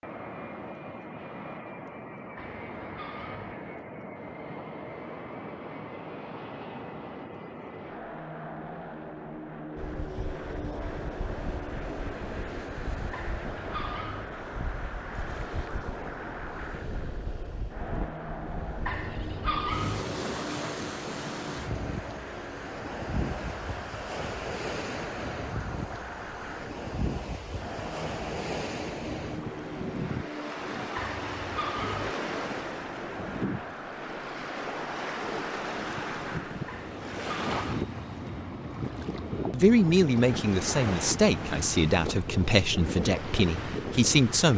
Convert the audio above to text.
Very nearly making the same mistake, I said out of compassion for Jack Penny. He seemed so